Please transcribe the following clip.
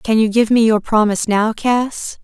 Can you give me your promise now, Cass?